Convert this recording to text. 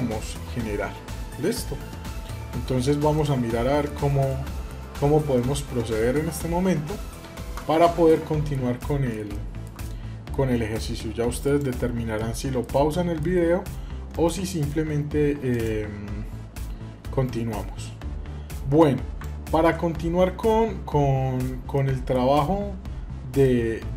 generar. Listo. Entonces vamos a mirar a ver cómo podemos proceder en este momento para poder continuar con el ejercicio. Ya ustedes determinarán si lo pausan el video o si simplemente continuamos. Bueno, para continuar con el trabajo de